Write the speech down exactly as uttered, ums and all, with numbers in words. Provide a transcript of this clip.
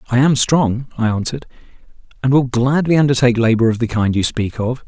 "I am strong," I answered, "and will gladly undertake labour of the kind you speak of.